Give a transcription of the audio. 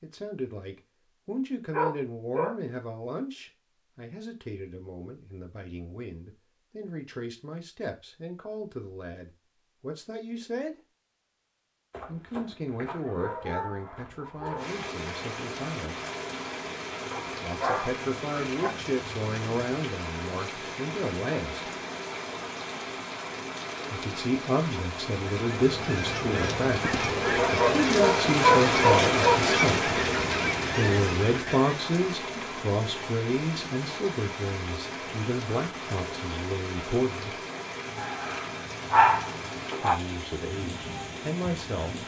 it sounded like, "Won't you come in and warm and have a lunch?" I hesitated a moment in the biting wind, then retraced my steps and called to the lad, "What's that you said?" And Coonskin went to work gathering petrified wood for a simple fire. Lots of petrified wood chips lying around down north, and they'll last. I could see objects at a little distance to our back, but did not see so far as the sun. There were red foxes, cross grays, and silver grays. Even black foxes were reported. The years of age, and myself